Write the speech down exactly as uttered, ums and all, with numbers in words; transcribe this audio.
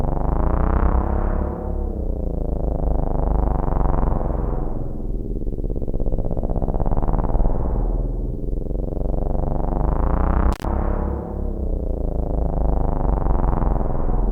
(no speech)